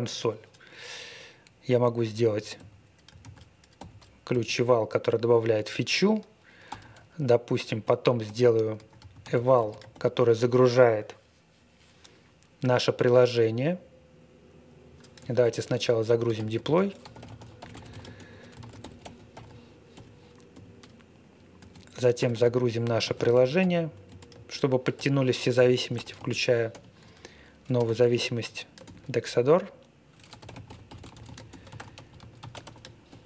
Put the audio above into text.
консоль. Я могу сделать ключ eval, который добавляет фичу. Допустим, потом сделаю eval, который загружает наше приложение. И давайте сначала загрузим deploy. Затем загрузим наше приложение, чтобы подтянулись все зависимости, включая новую зависимость Dexador.